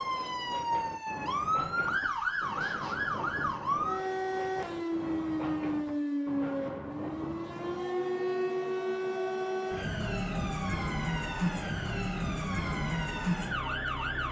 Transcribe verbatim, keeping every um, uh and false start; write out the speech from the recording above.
(no speech)